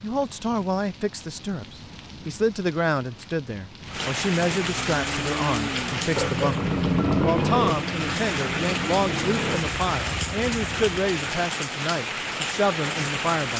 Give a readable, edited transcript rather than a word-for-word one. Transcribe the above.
You hold Star while I fix the stirrups. He slid to the ground and stood there, while she measured the straps with her arms and fixed the buckles. While Tom and the tender yanked logs loose from the pile, Andrew stood ready to pack them tonight and shoved them into the firebox.